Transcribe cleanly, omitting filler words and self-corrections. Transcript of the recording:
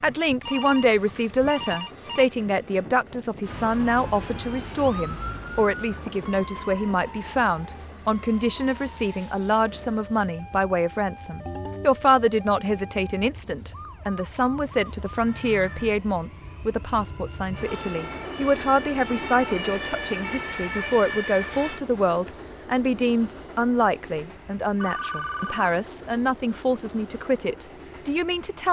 At length, he one day received a letter stating that the abductors of his son now offered to restore him, or at least to give notice where he might be found, on condition of receiving a large sum of money by way of ransom. Your father did not hesitate an instant, and the sum was sent to the frontier of Piedmont with a passport signed for Italy. He would hardly have recited your touching history before it would go forth to the world and be deemed unlikely and unnatural. In Paris, and nothing forces me to quit it. Do you mean to tell